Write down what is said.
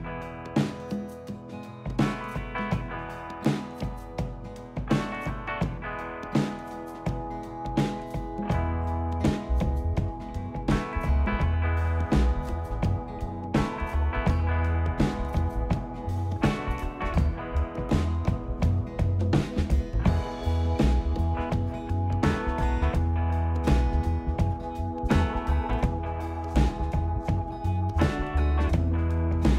(no speech)